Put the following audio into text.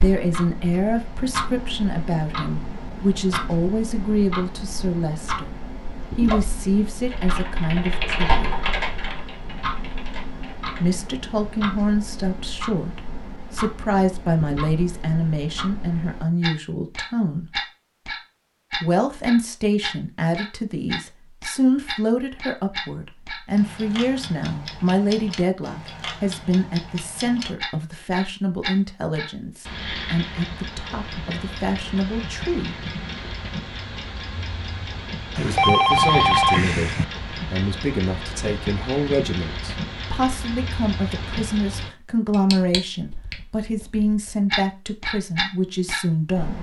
There is an air of prescription about him, which is always agreeable to Sir Leicester. He receives it as a kind of tribute. Mr. Tulkinghorn stopped short, surprised by my lady's animation and her unusual tone. Wealth and station, added to these, soon floated her upward, and for years now my Lady Dedlock has been at the center of the fashionable intelligence and at the top of the fashionable tree. He was built for soldiers to live in, and was big enough to take in whole regiments. Possibly come of the prisoner's conglomeration, but his being sent back to prison, which is soon done.